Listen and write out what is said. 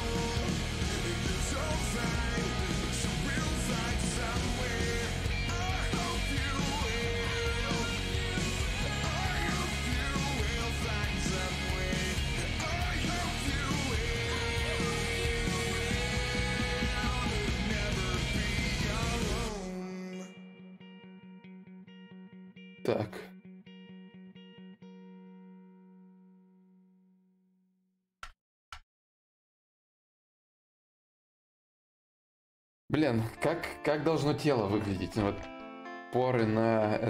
Так. Блин, как должно тело выглядеть? Ну, вот поры на